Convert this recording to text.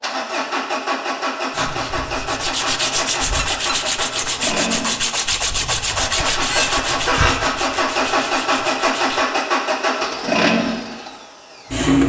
(no speech)